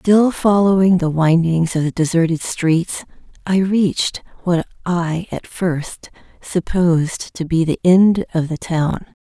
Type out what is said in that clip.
Still following the windings of the deserted streets, I reached what I, at first, supposed to be the end of the town.